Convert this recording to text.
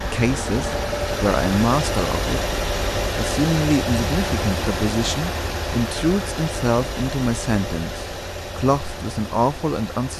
cases where I am master of it, a seemingly insignificant preposition intrudes itself into my sentence, clothed with an awful and